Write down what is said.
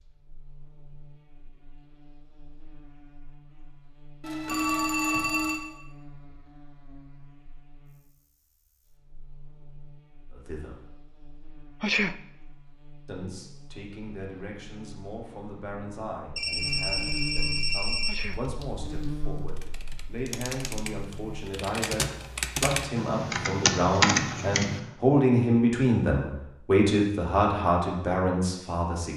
Taking their directions more from the Baron's eye and his hand than his tongue, once more stepped forward, laid hands on the unfortunate Isaac, plucked him up from the ground, and, holding him between them, waited the hard-hearted Baron's farther signature.